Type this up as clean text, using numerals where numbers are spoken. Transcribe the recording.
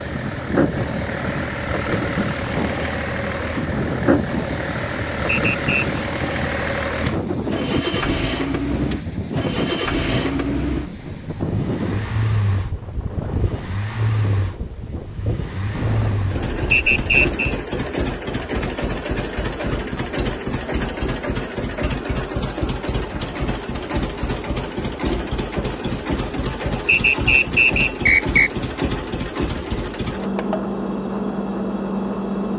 (no speech)